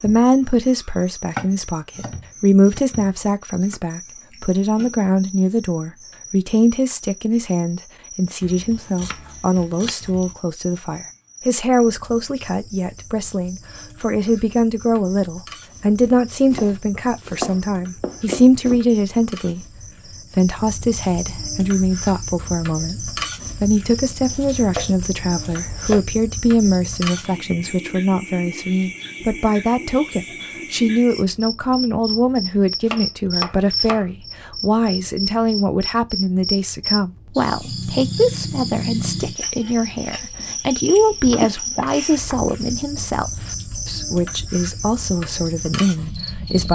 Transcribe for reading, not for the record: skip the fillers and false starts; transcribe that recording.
The man put his purse back in his pocket, removed his knapsack from his back, put it on the ground near the door, retained his stick in his hand, and seated himself on a low stool close to the fire. His hair was closely cut, yet bristling, for it had begun to grow a little, and did not seem to have been cut for some time. He seemed to read it attentively, then tossed his head and remained thoughtful for a moment. Then he took a step in the direction of the traveller, who appeared to be immersed in reflections which were not very serene. But by that token, she knew it was no common old woman who had given it to her, but a fairy, wise in telling what would happen in the days to come. "Well, take this feather and stick it in your hair, and you will be as wise as Solomon himself." Which is also a sort of an inn, is by